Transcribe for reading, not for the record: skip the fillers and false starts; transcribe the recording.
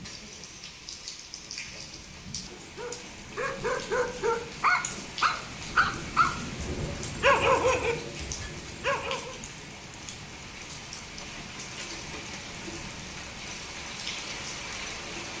(no speech)